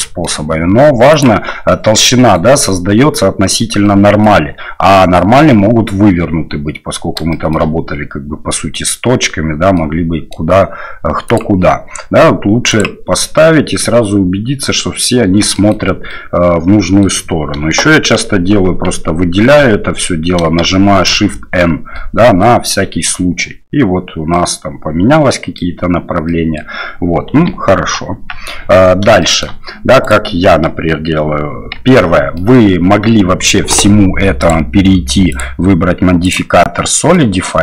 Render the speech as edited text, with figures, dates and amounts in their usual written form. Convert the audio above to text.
способами. Но важно, толщина, да, создается относительно нормали. А нормали могут вывернуты быть, поскольку мы там работали как бы по сути с точками, да, могли быть кто куда. Да, вот лучше поставить и сразу убедиться, что все они смотрят в нужную сторону. Еще я часто делаю, просто выделяю это все дело, нажимаю Shift-N, да, на всякий случай. И вот у нас там поменялось какие-то направления. Вот, ну, хорошо. Дальше, да, как я, например, делаю. Первое, вы могли вообще всему этому перейти, выбрать модификатор Solidify.